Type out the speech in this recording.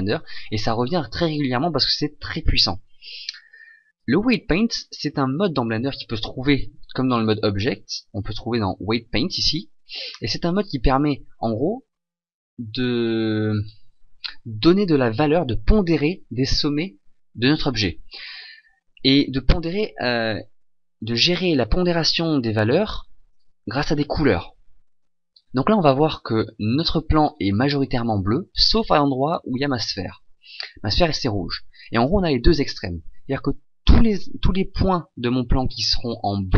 et ça revient très régulièrement parce que c'est très puissant. Le Weight Paint, c'est un mode dans Blender qui peut se trouver comme dans le mode Object, on peut trouver dans Weight Paint ici, et c'est un mode qui permet en gros de donner de la valeur, de pondérer des sommets de notre objet, et de pondérer, de gérer la pondération des valeurs grâce à des couleurs. Donc là on va voir que notre plan est majoritairement bleu, sauf à l'endroit où il y a ma sphère. Ma sphère c'est rouge. Et en gros on a les deux extrêmes. C'est-à-dire que tous les points de mon plan qui seront en